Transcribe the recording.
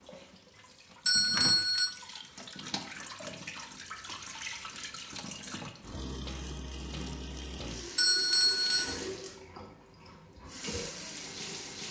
(no speech)